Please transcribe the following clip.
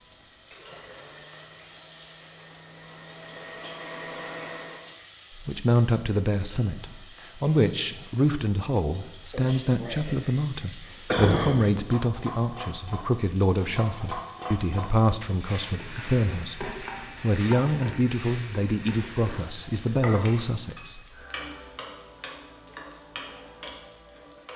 which mount up to the bare summit, on which, roofed and whole, stands that chapel of the Martyr, where the comrades beat off the archers of the crooked Lord of Shalford. Beauty had passed from Cosford to Fernhurst, where the young and beautiful Lady Edith Brocas is the belle of all Sussex.